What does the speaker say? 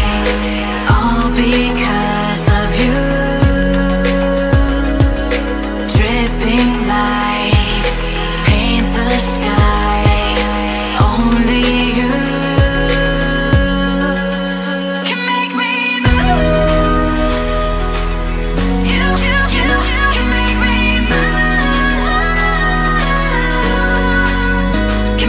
All because of you. Dripping lights paint the skies. Only you can make me move. You can make me move. Can